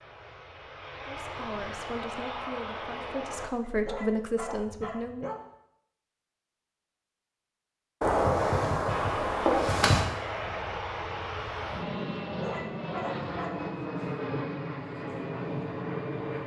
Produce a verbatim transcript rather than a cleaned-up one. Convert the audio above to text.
This hours one does not feel the frightful discomfort of an existence with no meaning.